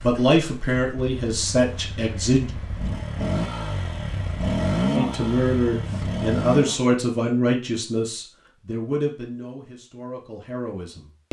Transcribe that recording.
But life apparently has set exit to murder and other sorts of unrighteousness. There would have been no historical heroism.